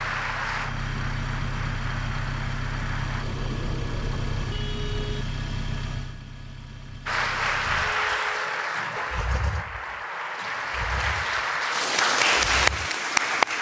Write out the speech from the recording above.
(no speech)